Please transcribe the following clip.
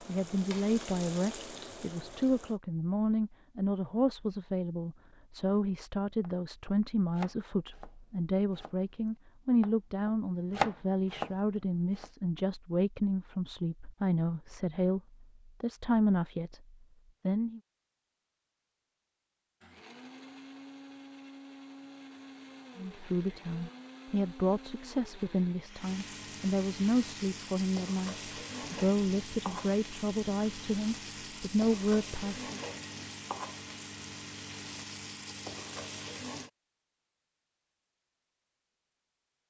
We had been delayed by a wreck. It was 2 o'clock in the morning and not a horse was available, so he started those 20 miles afoot, and day was breaking when he looked down on the little valley shrouded in mist and just wakening from sleep. "I know," said Hale. "There's time enough yet." Then he went through the town. He had brought success with him this time, and there was no sleep for him that night. The girl lifted her great troubled eyes to him, but no word passed her.